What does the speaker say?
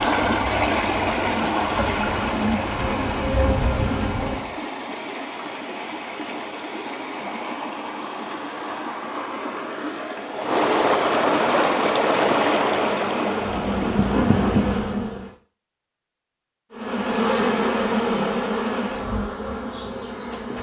(no speech)